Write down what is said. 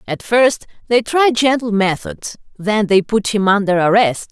At first, they tried gentle methods. Then they put him under arrest.